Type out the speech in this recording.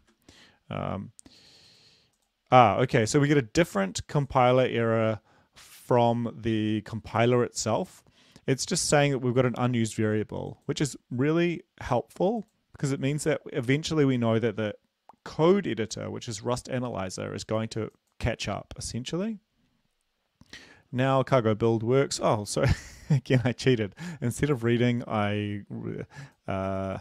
Okay, so we get a different compiler error from the compiler itself. It's just saying that we've got an unused variable, which is really helpful because it means that eventually we know that the code editor, which is Rust Analyzer, is going to catch up, essentially. Now cargo build works. Oh, so again, I cheated. Instead of reading, I